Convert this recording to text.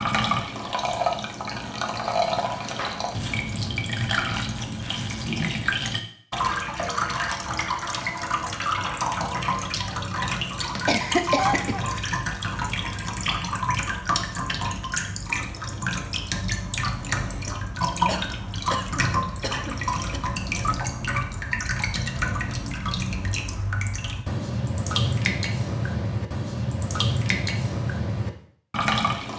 (no speech)